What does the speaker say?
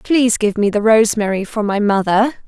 Please give me the rosemary for my mother.